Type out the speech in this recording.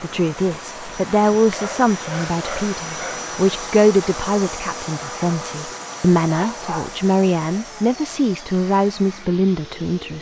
The truth is that there was something about Peter which goaded the pirate captain to frenzy. The manner to which Marianne never ceased to arouse Miss Belinda to interest.